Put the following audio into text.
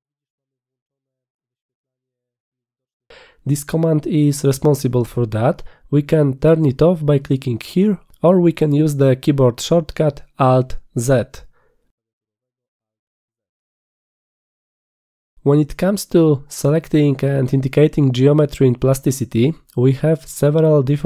This command is responsible for that. We can turn it off by clicking here, or we can use the keyboard shortcut Alt-Z. When it comes to selecting and indicating geometry in plasticity, we have several different